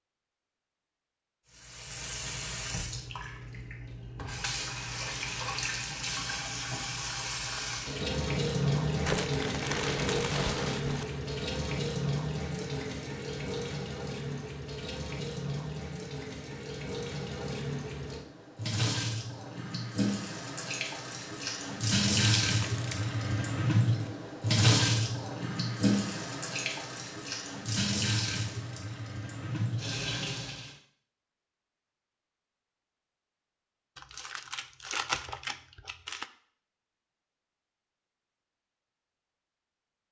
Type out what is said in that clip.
(no speech)